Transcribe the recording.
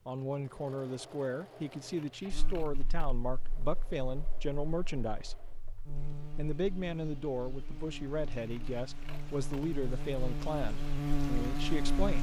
On one corner of the square, he could see the chief store of the town marked Buck Phelan General Merchandise. And the big man in the door with the bushy redhead, he guessed, was the leader of the Phelan clan. She explained.